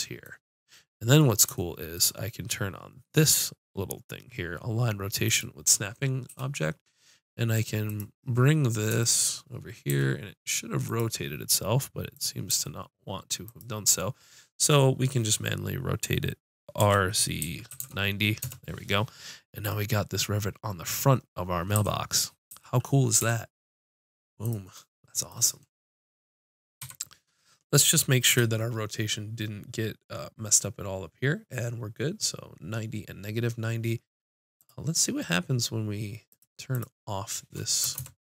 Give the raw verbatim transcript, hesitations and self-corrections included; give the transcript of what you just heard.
here. And then what's cool is I can turn on this little thing here, align rotation with snapping object, and I can bring this over here, and it should have rotated itself, but it seems to not want to have done so. So we can just manually rotate it R C ninety. There we go. And now we got this Revit on the front of our mailbox. How cool is that? Boom. That's awesome. Let's just make sure that our rotation didn't get uh, messed up at all up here, and we're good. So ninety and negative ninety. Uh, let's see what happens when we turn off this